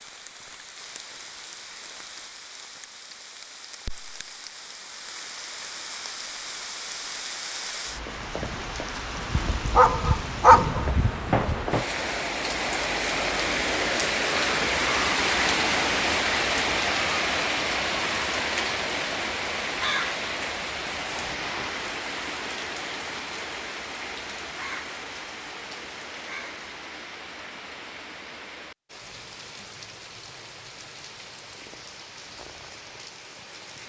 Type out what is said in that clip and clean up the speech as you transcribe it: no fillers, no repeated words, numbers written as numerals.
(no speech)